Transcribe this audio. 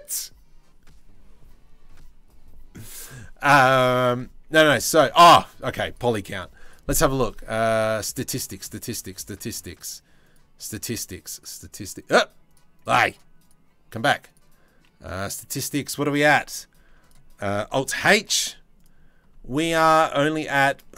No. So, okay. Poly count. Let's have a look. Statistics. Hey, come back. Statistics. What are we at? Alt H. We are only at